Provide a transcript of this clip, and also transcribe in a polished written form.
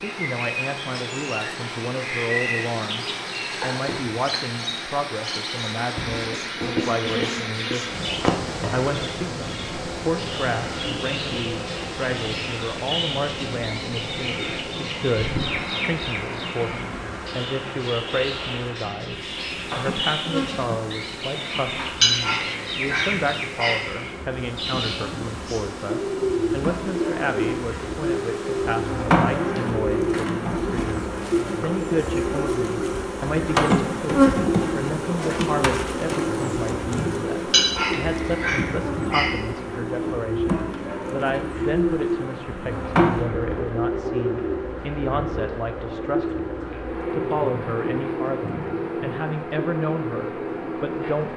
Thinking that my aunt might have relapsed into one of her old alarms, and might be watching progress of some imaginary coagulation in the distance, I went to shoot them. Coarse grass and rank leaves straggled over all the marshy land in the vicinity. She stood, shrinkingly before me, as if she were afraid to meet his eyes, and her passionate sorrow was quite touched to me. We had turned back to follow her, having encountered her coming towards us, and Westminster Abbey was the point at which we passed from the light and noise of the streets. If any good should come of me, I might begin to hope, for nothing but harvest ever comes my deeds that. I had such implicit confidence in her declaration, that I then put it to Mr. Peggotty whether it would not seem, in the onset, like distrustful, to follow her any farther, and having ever known her, but don't